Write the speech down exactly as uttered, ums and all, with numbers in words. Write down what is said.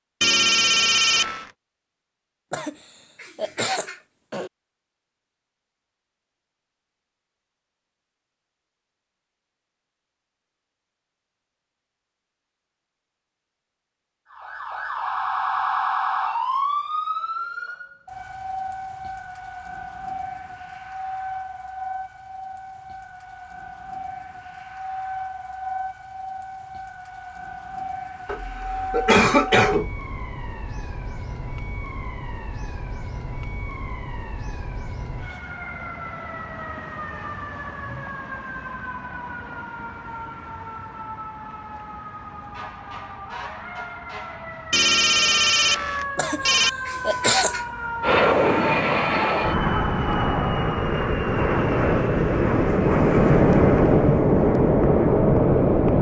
(no speech)